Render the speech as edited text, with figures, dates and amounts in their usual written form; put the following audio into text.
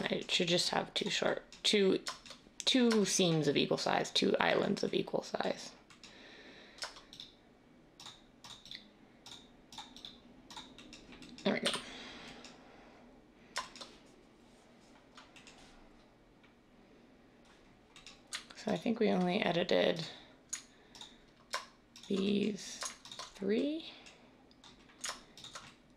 I should just have two seams of equal size, 2 islands of equal size. There we go. So I think we only edited these 3.